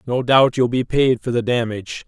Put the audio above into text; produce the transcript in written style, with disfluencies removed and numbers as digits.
No doubt you'll be paid for the damage.